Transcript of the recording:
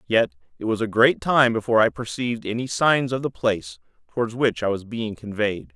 Yet it was a great time before I perceived any signs of the place towards which I was being conveyed.